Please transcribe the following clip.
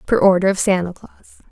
per order of Santa Claus.